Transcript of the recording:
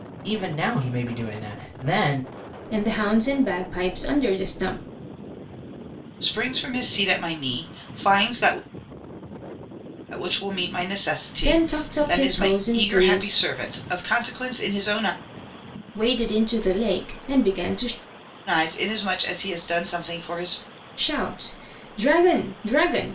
Even now he may be doing that. Then... And the hounds and bagpipes under the stump. Springs from his seat at my knee, finds that which will meet my necessity. Then tucked up his hose and eager, happy servant, of consequence in his own waded into the lake, and began to eyes, inasmuch as he has done something for his shout. Dragon! Dragon!